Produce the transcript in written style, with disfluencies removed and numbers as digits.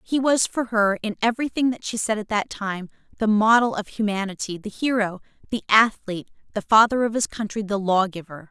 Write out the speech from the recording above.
He was for her, in everything that she said at that time, the model of humanity, the hero, the athlete, the father of his country, the lawgiver.